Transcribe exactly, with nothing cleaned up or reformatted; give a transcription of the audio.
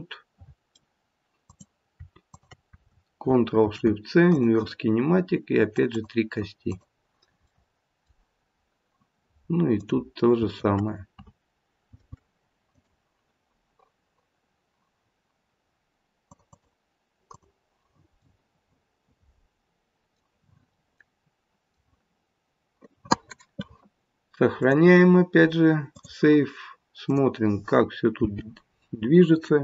Ctrl-Shift-C, Inverse Kinematic и опять же три кости. Ну и тут то же самое. Сохраняем опять же сейв. Смотрим, как все тут движется.